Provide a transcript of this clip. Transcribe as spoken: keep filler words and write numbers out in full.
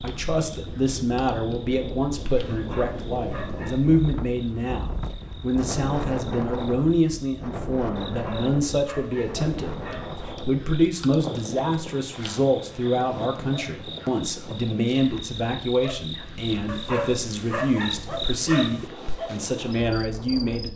I trust that this matter will be at once put in a correct light, as a movement made now, when the South has been erroneously informed that none such would be attempted, would produce most disastrous results throughout our country. Once demand its evacuation, and, if this is refused, proceed in such a manner as you may